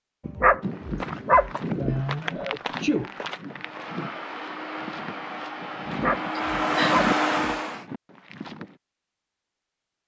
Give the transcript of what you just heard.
Chew.